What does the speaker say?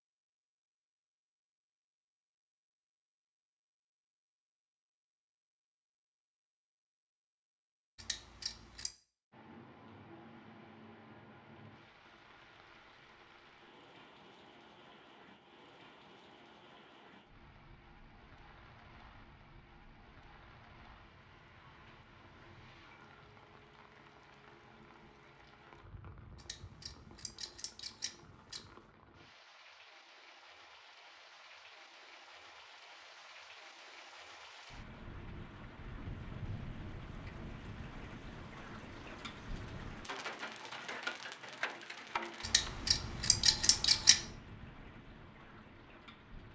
(no speech)